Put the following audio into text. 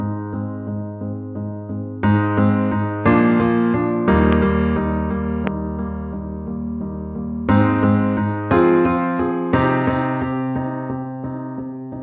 (no speech)